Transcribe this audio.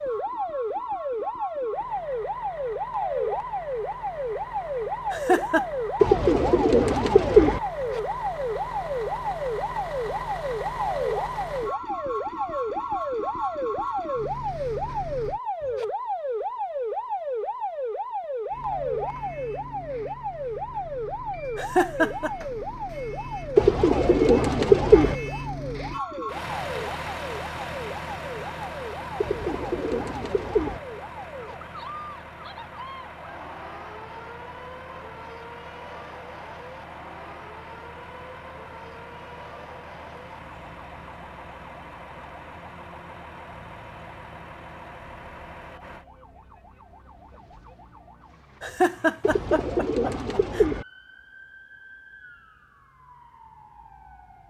(no speech)